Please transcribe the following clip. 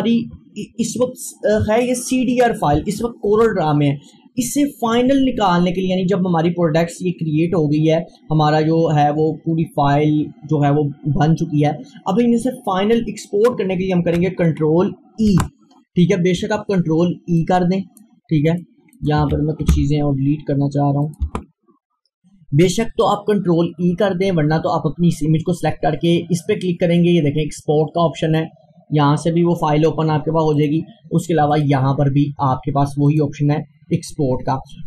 इस वक्त है ये CDR फाइल इस वक्त कोरल ड्रा में है। इससे फाइनल निकालने के लिए यानी जब हमारी प्रोडक्ट्स ये क्रिएट हो गई है, हमारा जो है वो पूरी फाइल जो है वो बन चुकी है, अब इनसे फाइनल एक्सपोर्ट करने के लिए हम करेंगे कंट्रोल E। ठीक है, बेशक आप कंट्रोल E कर दें। ठीक है, यहाँ पर मैं कुछ चीज़ें और डिलीट करना चाह रहा हूँ। बेशक तो आप कंट्रोल E कर दें, वरना तो आप अपनी इस इमेज को सिलेक्ट करके इस पर क्लिक करेंगे। ये देखें एक्सपोर्ट का ऑप्शन है, यहाँ से भी वो फाइल ओपन आपके पास हो जाएगी। उसके अलावा यहाँ पर भी आपके पास वही ऑप्शन है एक्सपोर्ट का।